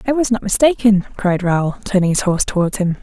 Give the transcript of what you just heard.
"I was not mistaken," cried Raoul, turning his horse towards him.